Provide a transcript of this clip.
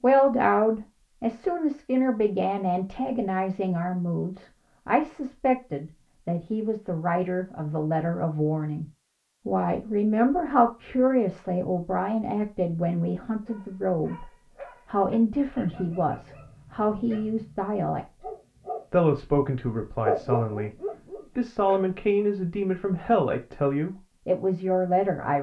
"Well, Dowd, as soon as Skinner began antagonizing our moves, I suspected that he was the writer of the letter of warning. Why, remember how curiously O'Brien acted when we hunted the road, how indifferent he was, how he used dialect." The fellow spoken to replied sullenly, "This Solomon Kane is a demon from hell, I tell you." "It was your letter I